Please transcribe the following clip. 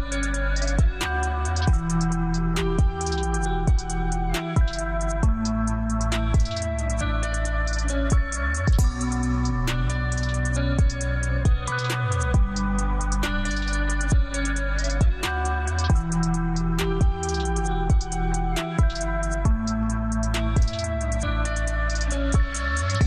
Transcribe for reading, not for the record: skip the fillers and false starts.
(no speech)